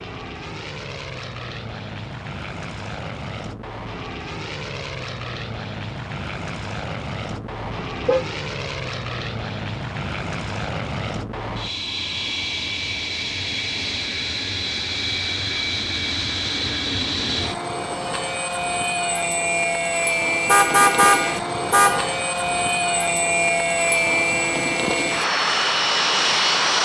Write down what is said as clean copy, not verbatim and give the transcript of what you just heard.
(no speech)